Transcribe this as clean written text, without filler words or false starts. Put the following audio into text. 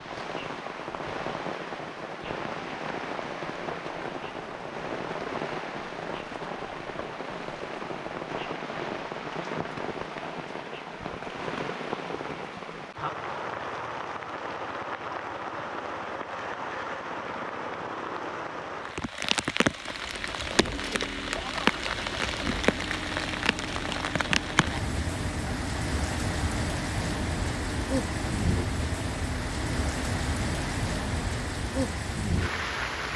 (no speech)